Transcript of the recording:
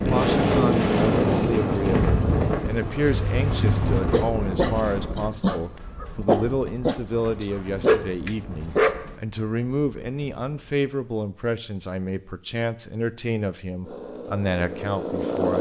Masha Khan is wonderfully agreeable, and appears anxious to atone as far as possible for the little incivility of yesterday evening, and to remove any unfavorable impressions I may perchance entertain of him on that account before I